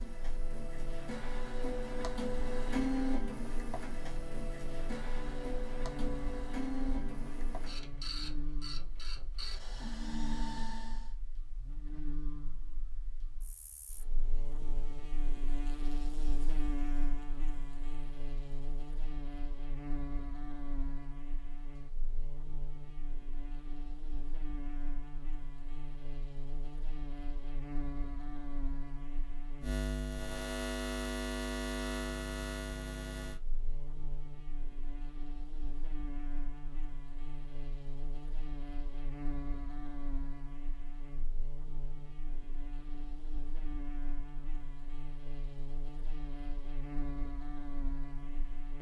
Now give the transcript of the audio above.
(no speech)